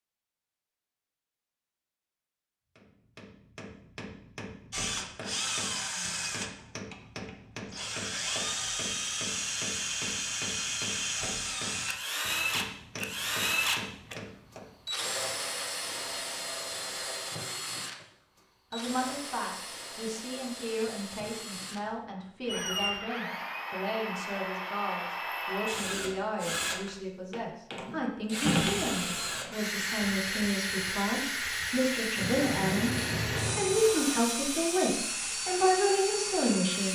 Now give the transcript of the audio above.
As a matter of fact, we see and hear and taste and smell and feel without brains. Play and serve as gods, worship with the eyes which they possess. I think we can, was the simultaneous reply. Mr. Travilla added, and we can help with the weight, and by running the sewing machine.